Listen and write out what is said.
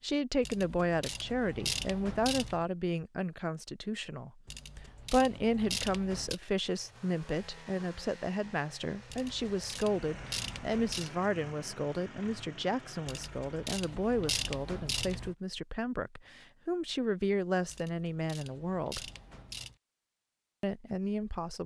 She had taken the boy out of charity, and without a thought of being unconstitutional. But in had come this officious limpet and upset the headmaster, and she was scolded, and Mrs. Varden was scolded, and Mr. Jackson was scolded, and the boy was scolded and placed with Mr. Pembroke, whom she revered less than any man in the world. And the impossible